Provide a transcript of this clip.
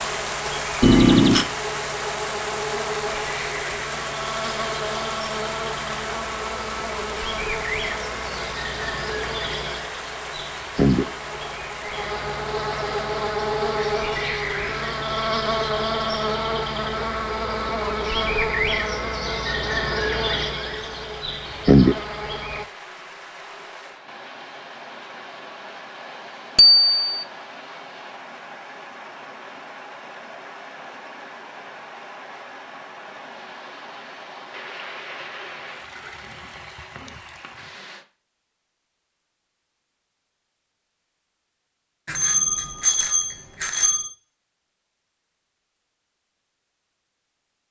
(no speech)